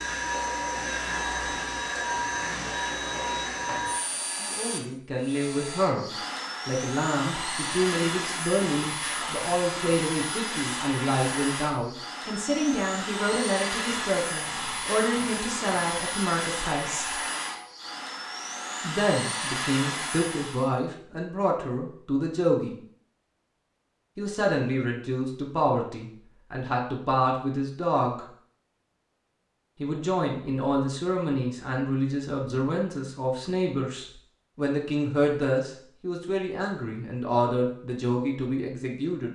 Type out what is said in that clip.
Only can live with her. Like a lamp, with too many wicks burning, the oil faded away quickly and his light went out. And sitting down, he wrote a letter to his broker, ordering him to sell out at the market price. Then the king took his wife and brought her to the Jogi. He was suddenly reduced to poverty and had to part with his dog. He would join in all the ceremonies and religious observances of his neighbors. When the king heard this, he was very angry and ordered the Jogi to be executed.